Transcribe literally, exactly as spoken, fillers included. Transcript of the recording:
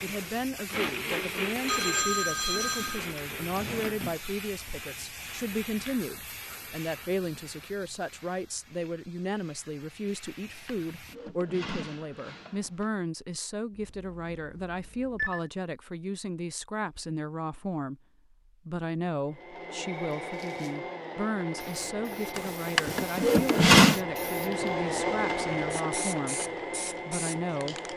It had been agreed that the command to be treated as political prisoners inaugurated by previous pickets should be continued, and that failing to secure such rights, they would unanimously refuse to eat food or do prison labor. Miss Burns is so gifted a writer that I feel apologetic for using these scraps in their raw form, but I know she will forgive me. Burns is so gifted a writer that I feel apologetic for using these scraps in their raw form, but I know